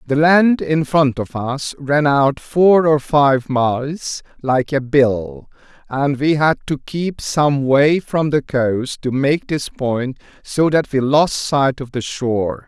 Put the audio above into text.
The land in front of us ran out 4 or 5 miles like a bill, and we had to keep some way from the coast to make this point so that we lost sight of the shore.